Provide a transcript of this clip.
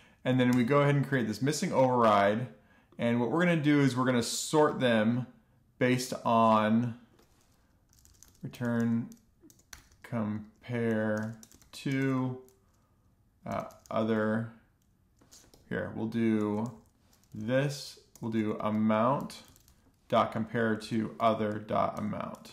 And then we go ahead and create this missing override. And what we're going to do is we're going to sort them based on return compare to other. Here, we'll do this. We'll do amount dot compare to other dot amount.